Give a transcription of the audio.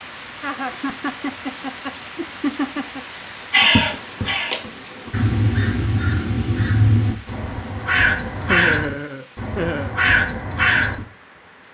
(no speech)